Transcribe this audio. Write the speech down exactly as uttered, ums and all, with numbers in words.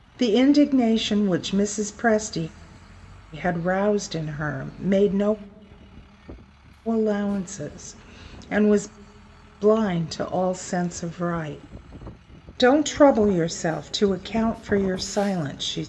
The indignation which Missus Presty had roused in her made no allowances, and was blind to all sense of right. "Don't trouble yourself to account for your silence," she